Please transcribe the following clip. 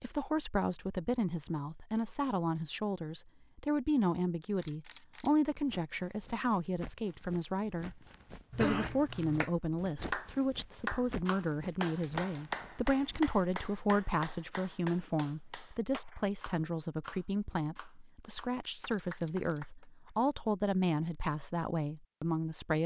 If the horse browsed with a bit in his mouth and a saddle on his shoulders, there would be no ambiguity, only the conjecture as to how he had escaped from his rider. There was a forking in the open list through which the supposed murderer had made his way. The branch contorted to afford passage for a human form. The displaced tendrils of a creeping plant, the scratched surface of the earth, all told that a man had passed that way. Among the spray